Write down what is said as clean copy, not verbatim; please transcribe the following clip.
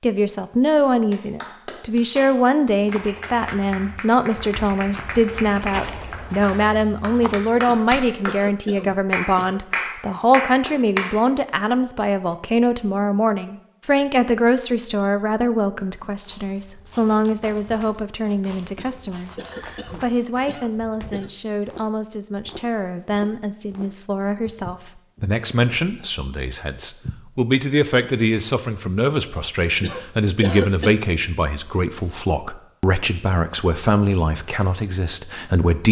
Give yourself no uneasiness. To be sure, one day the big fat man, not Mr. Chalmers, did snap out, "No, madam, only the Lord Almighty can guarantee a government bond. The whole country may be blown to atoms by a volcano tomorrow morning." Frank at the grocery store rather welcomed questioners, so long as there was the hope of turning them into customers. But his wife and Millicent showed almost as much terror of them as did Miss Flora herself. The next mention, some days hence, will be to the effect that he is suffering from nervous prostration and has been given a vacation by his grateful flock. Wretched barracks where family life cannot exist and where